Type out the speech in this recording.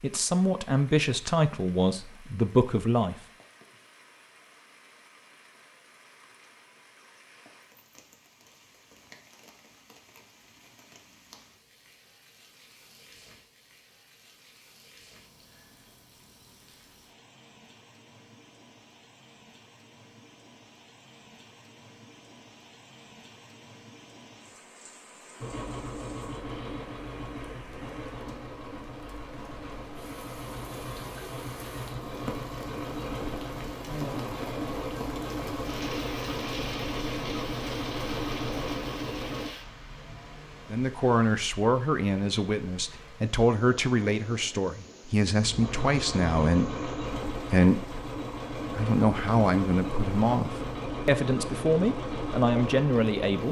Its somewhat ambitious title was The Book of Life. Then the coroner swore her in as a witness and told her to relate her story. He has asked me twice now, and I don't know how I'm going to put him off. Evidence before me, and I am generally able